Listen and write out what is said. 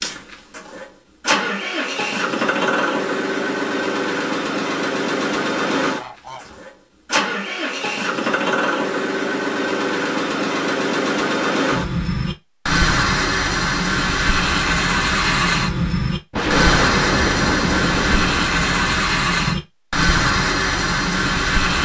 (no speech)